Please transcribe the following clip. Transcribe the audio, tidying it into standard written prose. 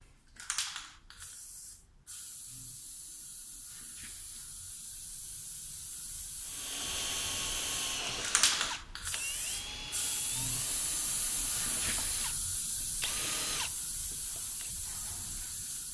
(no speech)